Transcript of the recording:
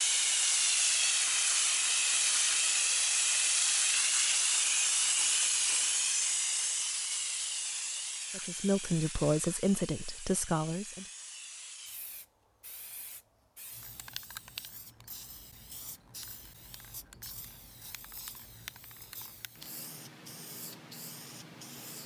Such as Milton deploys as incident to scholars and